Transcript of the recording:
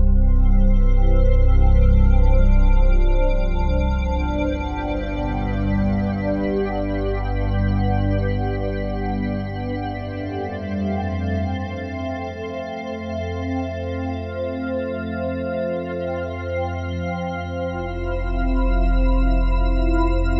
(no speech)